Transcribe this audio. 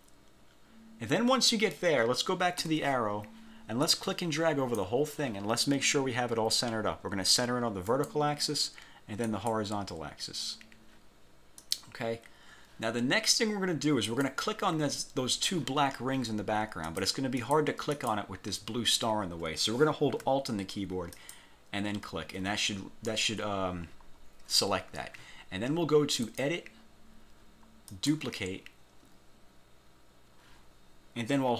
And then once you get there, let's go back to the arrow and let's click and drag over the whole thing and let's make sure we have it all centered up. We're going to center it on the vertical axis and then the horizontal axis. Okay. Now the next thing we're going to do is we're going to click on those two black rings in the background, but it's going to be hard to click on it with this blue star in the way. So we're going to hold Alt on the keyboard and then click, and that should select that. And then we'll go to Edit, Duplicate, and then we'll